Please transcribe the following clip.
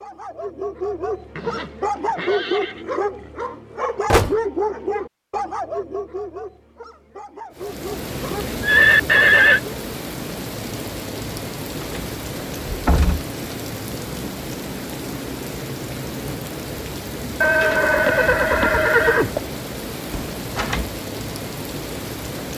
(no speech)